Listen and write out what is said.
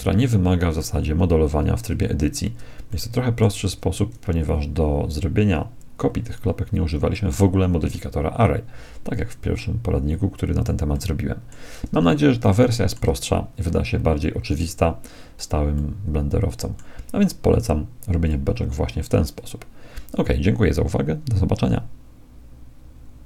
która nie wymaga w zasadzie modelowania w trybie edycji. Jest to trochę prostszy sposób, ponieważ do zrobienia kopii tych klopek nie używaliśmy w ogóle modyfikatora array, tak jak w pierwszym poradniku, który na ten temat zrobiłem. Mam nadzieję, że ta wersja jest prostsza i wyda się bardziej oczywista stałym blenderowcom. A więc polecam robienie beczek właśnie w ten sposób. Ok, dziękuję za uwagę, do zobaczenia.